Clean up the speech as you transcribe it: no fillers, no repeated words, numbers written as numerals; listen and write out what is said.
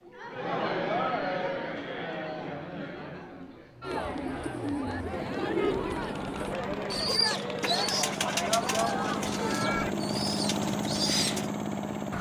(no speech)